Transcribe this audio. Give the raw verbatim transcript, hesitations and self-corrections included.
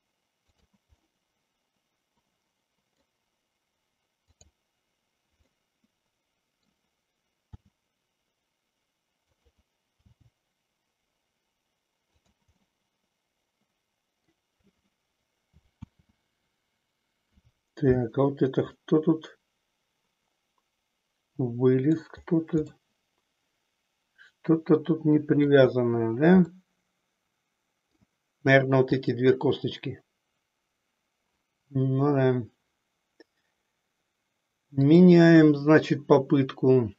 Так, а вот это кто тут? Вылез кто-то. Что-то тут не привязанное, да? Наверное, вот эти две косточки. Ну да. Меняем, значит, попытку.